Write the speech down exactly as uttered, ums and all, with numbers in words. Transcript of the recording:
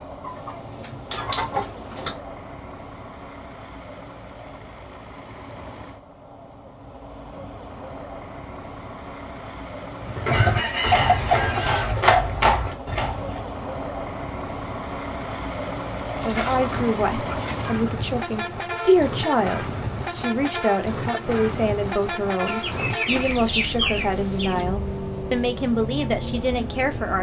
Her eyes grew wet, and with a choking, "Dear child!" she reached out and caught Billy's hand in both her own, even while she shook her head in denial. To make him believe that she didn't care for Archie.